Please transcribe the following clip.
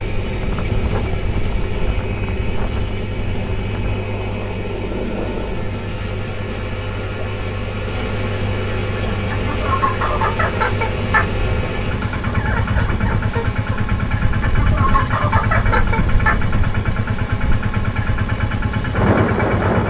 (no speech)